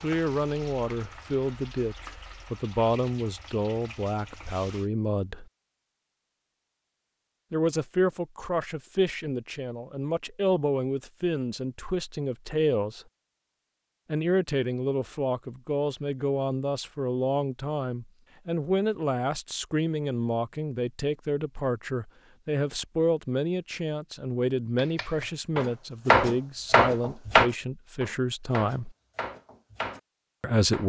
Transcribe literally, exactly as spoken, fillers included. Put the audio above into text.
Clear running water filled the ditch, but the bottom was dull, black, powdery mud. There was a fearful crush of fish in the channel, and much elbowing with fins and twisting of tails. An irritating little flock of gulls may go on thus for a long time, and when at last, screaming and mocking, they take their departure, they have spoilt many a chance and wasted many precious minutes of the big, silent, patient fisher's time. As it